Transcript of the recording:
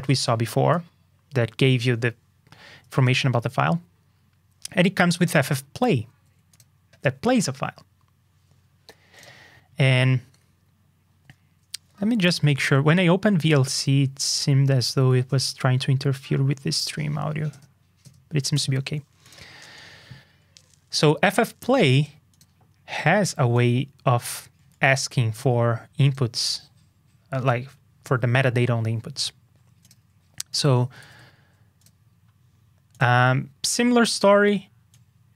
we saw before that gave you the information about the file. And it comes with ffplay that plays a file. And let me just make sure. When I opened VLC, it seemed as though it was trying to interfere with the stream audio, but it seems to be okay. So ffplay has a way of asking for inputs, like for the metadata on the inputs. So similar story